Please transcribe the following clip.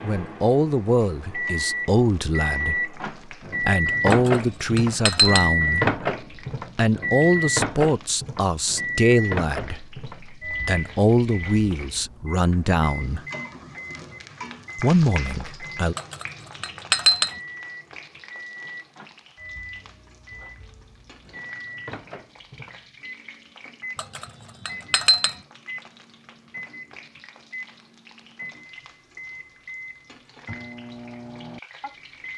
when all the world is old land, and all the trees are brown, and all the sports are stale land, and all the wheels run down. One morning,